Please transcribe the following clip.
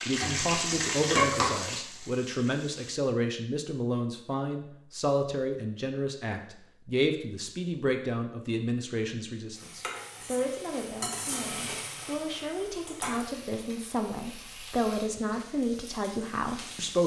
It is impossible to overemphasize what a tremendous acceleration Mr. Malone's fine, solitary, and generous act gave to the speedy breakdown of the administration's resistance. So it's another bill. You will surely take account of this in some way, though it is not for me to tell you how.